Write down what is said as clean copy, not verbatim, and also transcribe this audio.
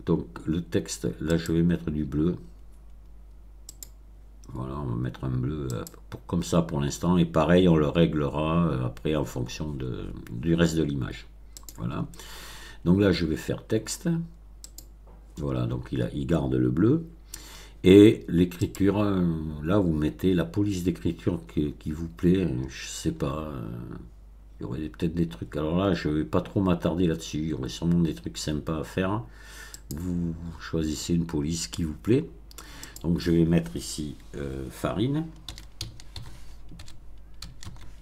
Donc le texte, là je vais mettre du bleu. Voilà, on va mettre un bleu comme ça pour l'instant. Et pareil, on le réglera après en fonction du reste de l'image. Voilà. Donc là, je vais faire texte. Voilà, donc il garde le bleu. Et l'écriture, là, vous mettez la police d'écriture qui vous plaît. Je sais pas. Il y aurait peut-être des trucs. Alors là, je ne vais pas trop m'attarder là-dessus. Il y aurait sûrement des trucs sympas à faire. Vous choisissez une police qui vous plaît. Donc je vais mettre ici farine.